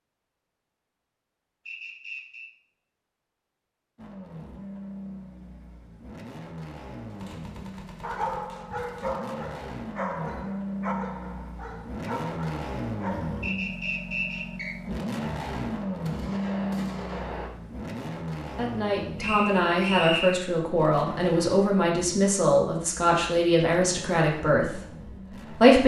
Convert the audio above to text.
That night, Tom and I had our first real quarrel, and it was over my dismissal of the Scotch lady of aristocratic birth. Life